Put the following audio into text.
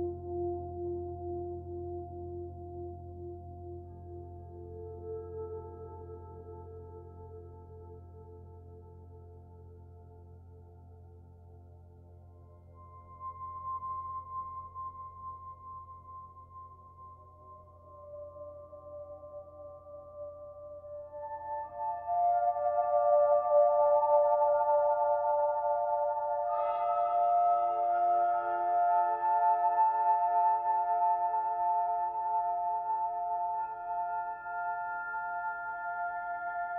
(no speech)